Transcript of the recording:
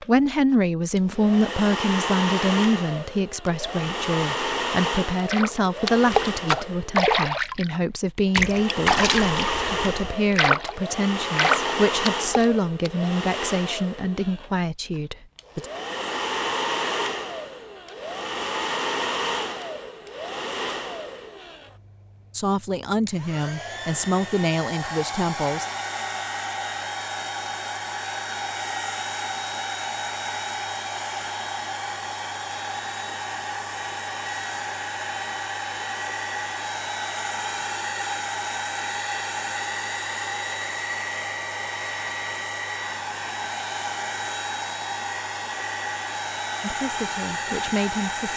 When Henry was informed that Perkins landed in England, he expressed great joy and prepared himself with alacrity to attack him, in hopes of being able at length to put a period to pretensions which had so long given him vexation and inquietude. Softly unto him, and smote the nail into his temples. Necessity, which made him